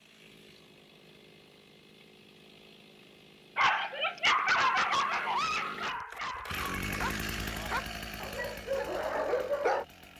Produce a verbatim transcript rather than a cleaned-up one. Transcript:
(no speech)